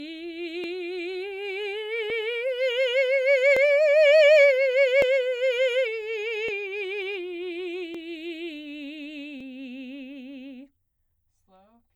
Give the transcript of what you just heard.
(no speech)